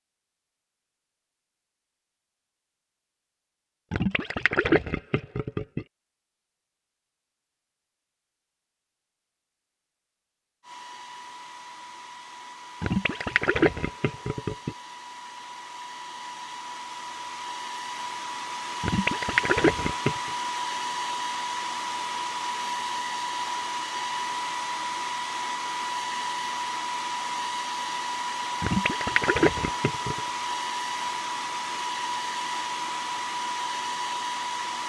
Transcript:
(no speech)